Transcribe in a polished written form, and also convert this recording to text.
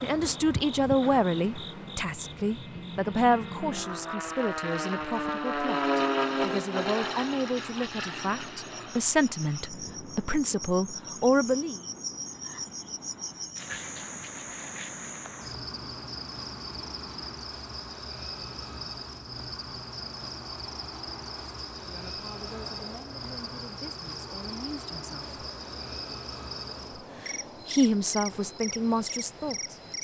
They understood each other warily, tacitly, like a pair of cautious conspirators in a profitable plot, because they were both unable to look at a fact, a sentiment, a principle, or a belief. On a par with those of the men with whom he did business or amused himself. He himself was thinking monstrous thoughts,